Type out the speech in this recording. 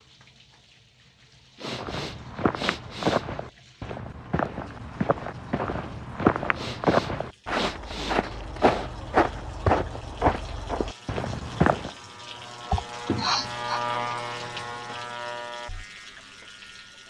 (no speech)